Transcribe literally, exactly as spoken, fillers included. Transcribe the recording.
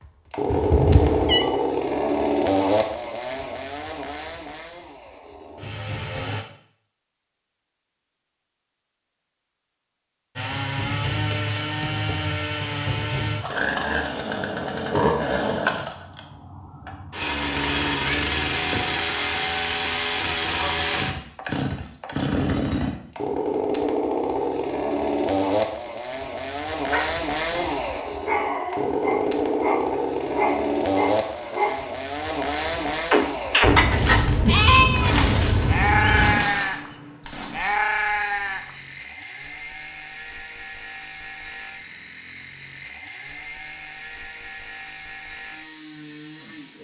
(no speech)